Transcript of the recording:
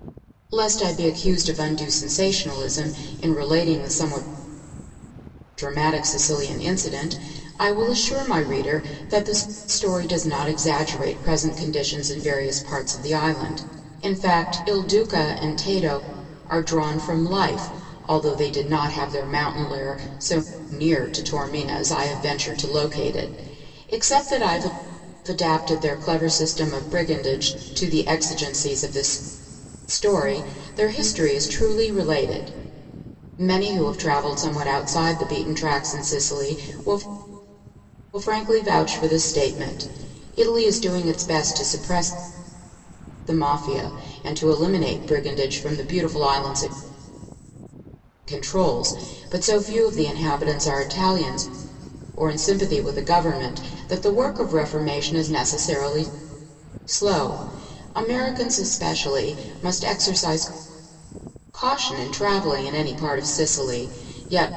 Lest I be accused of undue sensationalism in relating the somewhat dramatic Sicilian incident, I will assure my reader that the story does not exaggerate present conditions in various parts of the island. In fact, Il Duca and Tato are drawn from life, although they did not have their mountain lair so near to Taormina as I have ventured to locate it, except that I've adapted their clever system of brigandage to the exigencies of this story. Their history is truly related. Many who have traveled somewhat outside the beaten tracks in Sicily will frankly vouch for this statement. Italy is doing its best to suppress the mafia and to eliminate brigandage from the beautiful islands it controls, but so few of the inhabitants are Italians or in sympathy with the government that the work of reformation is necessarily slow. Americans especially must exercise caution in traveling in any part of Sicily, yet